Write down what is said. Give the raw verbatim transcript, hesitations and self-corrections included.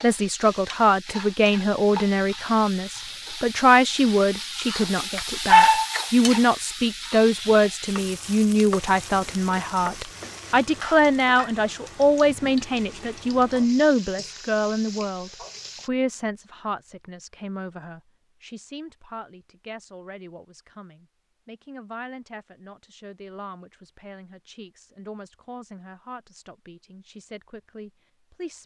Leslie struggled hard to regain her ordinary calmness, but try as she would, she could not get it back. You would not speak those words to me if you knew what I felt in my heart. I declare now, and I shall always maintain it, that you are the noblest girl in the world. A queer sense of heart-sickness came over her. She seemed partly to guess already what was coming, making a violent effort not to show the alarm which was paling her cheeks and almost causing her heart to stop beating. She said quickly, "Please